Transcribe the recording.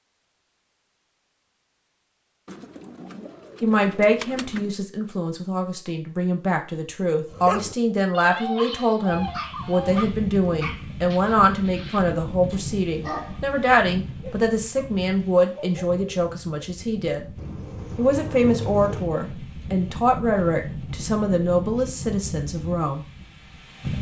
He might beg him to use his influence with Augustine to bring him back to the truth. Augustine then laughingly told him what they had been doing, and went on to make fun of the whole proceeding, never doubting but that the sick man would enjoy the joke as much as he did. He was a famous orator, and taught rhetoric to some of the noblest citizens of Rome.